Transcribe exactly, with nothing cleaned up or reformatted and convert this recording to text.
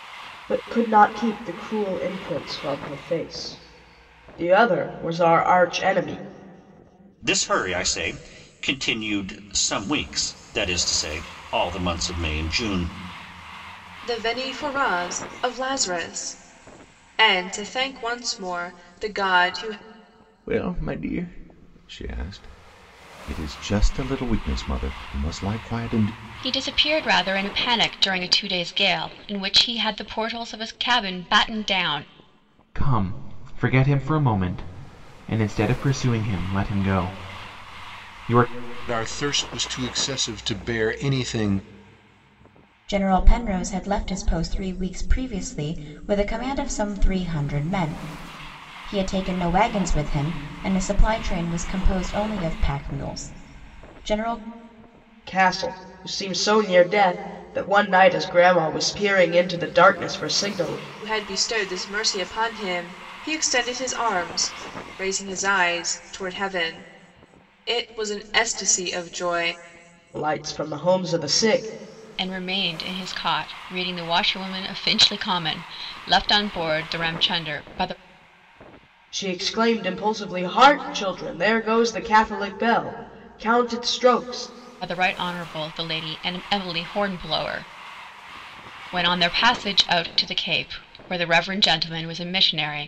but could not keep the cruel imprints from her face. The other was our arch-enemy. This hurry, I say, continued some weeks, that is to say, all the months of May and June. The Veni Foraz of Lazarus, and to thank once more the God who... Well, my dear, she asked, it is just a little weakness, Mother. You must lie quiet and... He disappeared rather in a panic during a two days' gale, in which he had the portals of his cabin battened down. Come, forget him for a moment, and instead of pursuing him, let him go. Your... Our thirst was too excessive to bear anything. General Penrose had left his post three weeks previously with a command of some three hundred men. He had taken no wagons with him, and his supply train was composed only of pack mules. General Castle, who seemed so near death that one night as Grandma was peering into the darkness for a signal, who had bestowed this mercy upon him, he extended his arms, raising his eyes toward heaven. It was an ecstasy of joy. Lights from the homes of the sick. And remained in his cot, reading The Washerwoman of Finchley Common, left on board the Ramchunder by the... She exclaimed impulsively, "Hark, children, there goes the Catholic bell. Count its strokes." By the Right Honourable the Lady and Emily Hornblower, when on their passage out to the Cape, where the reverend gentleman was a missionary,